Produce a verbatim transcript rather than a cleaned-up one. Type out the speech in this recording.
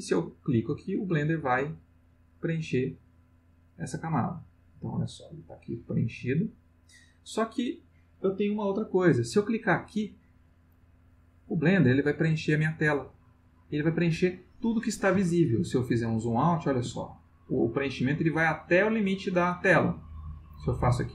Se eu clico aqui, o Blender vai preencher essa camada. Então, olha só, ele está aqui preenchido. Só que eu tenho uma outra coisa. Se eu clicar aqui, o Blender ele vai preencher a minha tela. Ele vai preencher tudo que está visível. Se eu fizer um zoom out, olha só, o preenchimento ele vai até o limite da tela. Se eu faço aqui